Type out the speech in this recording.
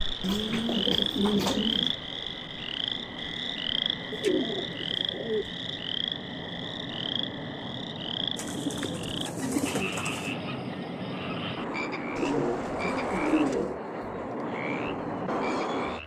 (no speech)